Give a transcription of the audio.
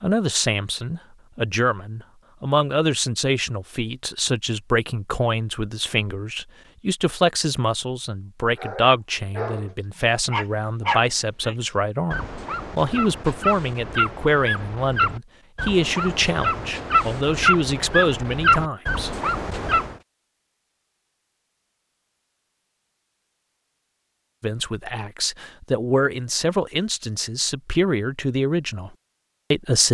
Another Samson, a German, among other sensational feats such as breaking coins with his fingers, used to flex his muscles and break a dog chain that had been fastened around the biceps of his right arm. While he was performing at the aquarium in London, he issued a challenge, although she was exposed many times. With acts that were in several instances superior to the original.